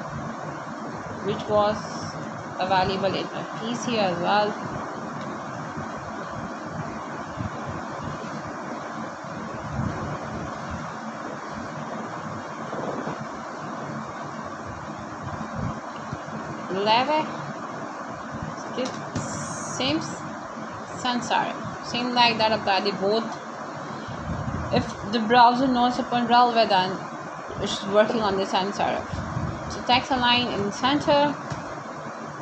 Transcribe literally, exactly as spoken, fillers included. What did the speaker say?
which was available in my P C as well. Leve, same Sansare, same like that apply the both. If the browser knows upon Relve, then it's working on the Sans serif. So text align in center.